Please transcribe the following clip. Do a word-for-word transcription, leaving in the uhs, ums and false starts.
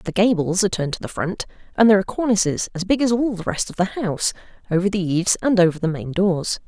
The gables are turned to the front, and there are cornices as big as all the rest of the house, over the eaves and over the main doors.